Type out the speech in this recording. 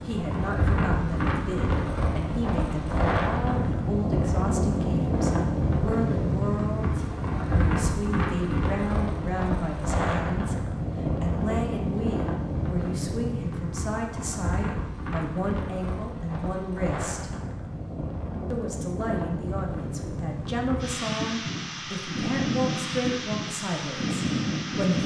He had not forgotten them with Bid, and he made them play all the old exhausting games, whirling worlds, where he swing the baby round and round by his hands, and leg and wheel, where you swing him from side to side on one ankle and one wrist. There was delighting the audience with that gem of a song, "If you can't walk straight, walk sideways," when the